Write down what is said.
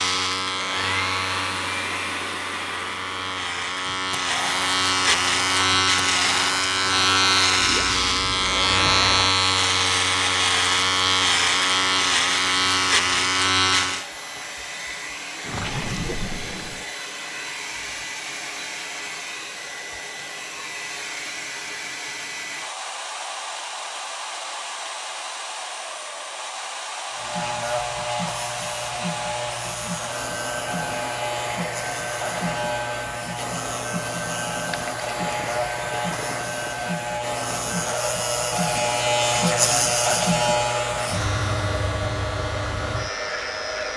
(no speech)